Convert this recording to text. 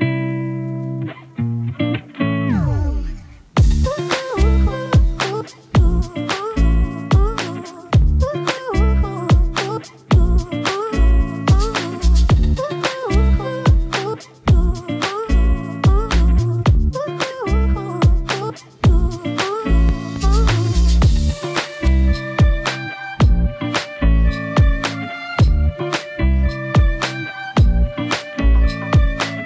(no speech)